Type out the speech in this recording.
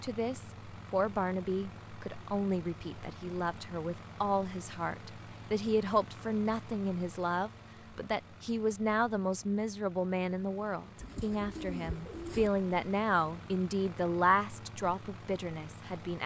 To this poor Barnaby could only repeat that he loved her with all his heart, that he had hoped for nothing in his love, but that he was now the most miserable man in the world, looking after him, feeling that now, indeed, the last drop of bitterness had been